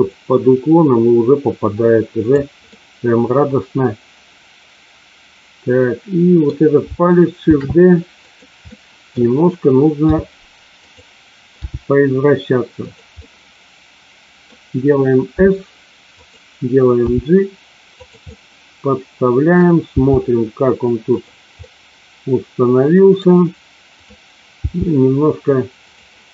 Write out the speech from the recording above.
под уклоном и уже попадает, уже прям радостно. Так, и вот этот палец Shift-D немножко нужно поизвращаться. Делаем S, делаем G, подставляем, смотрим, как он тут установился. Немножко